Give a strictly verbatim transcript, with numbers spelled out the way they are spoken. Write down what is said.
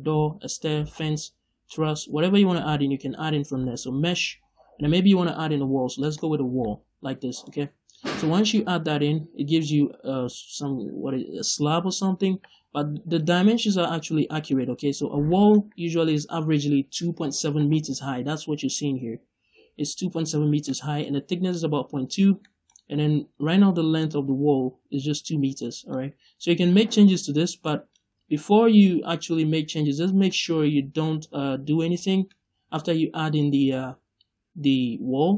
door, a stair, fence, truss, whatever you want to add in, you can add in from there. So mesh, and then maybe you want to add in a wall. So let's go with a wall like this, okay? So once you add that in, it gives you uh, some what is a slab or something, but the dimensions are actually accurate, okay? So a wall usually is averagely two point seven meters high. That's what you're seeing here. It's two point seven meters high, and the thickness is about zero point two. And then right now the length of the wall is just two meters, all right? So you can make changes to this, but before you actually make changes, just make sure you don't uh, do anything after you add in the uh, the wall.